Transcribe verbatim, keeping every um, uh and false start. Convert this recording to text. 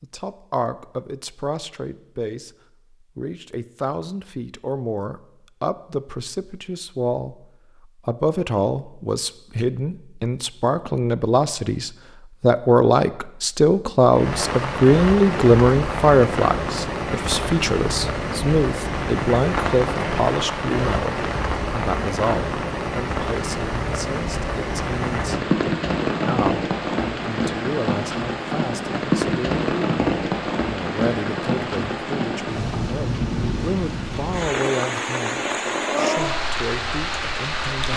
The top arc of its prostrate base reached a thousand feet or more up the precipitous wall. Above it all was hidden in sparkling nebulosities that were like still clouds of greenly glimmering fireflies. It was featureless, smooth, a blind cliff of polished blue metal, and that was all. Every place sensed its immense. Now, and to realize how fast it was really moving, and ready to take the courage we had, we were far away on high, sunk to a heat of impending